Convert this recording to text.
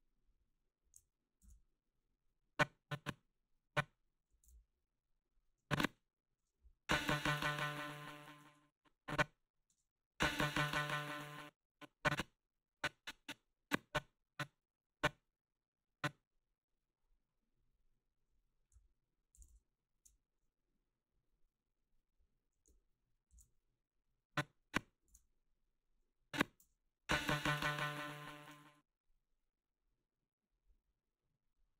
(no speech)